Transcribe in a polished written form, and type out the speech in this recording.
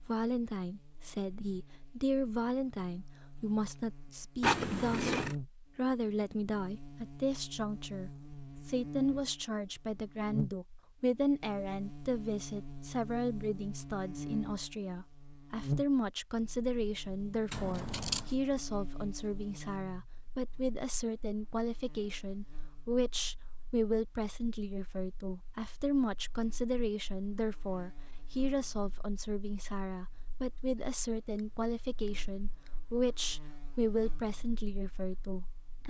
"Valentine," said he, "dear Valentine, you must not speak thus. Rather let me die." At this juncture Phaeton was charged by the Grand Duke with an errand to visit several breeding studs in Austria. After much consideration, therefore, he resolved on serving Sarah, but with a certain qualification which we will presently refer to. After much consideration, therefore, he resolved on serving Sarah, but with a certain qualification which we will presently refer to.